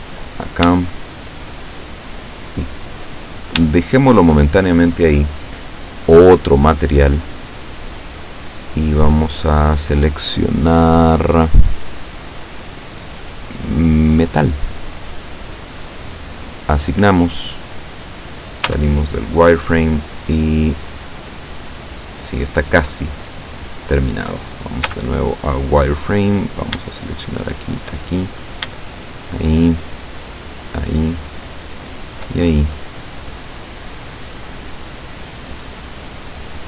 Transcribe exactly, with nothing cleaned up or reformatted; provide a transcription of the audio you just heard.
acá, y dejémoslo momentáneamente ahí. Otro material, y vamos a seleccionar metal. Asignamos, salimos del wireframe y sí, está casi terminado. Vamos de nuevo a wireframe, vamos a seleccionar aquí, aquí, ahí, ahí y ahí.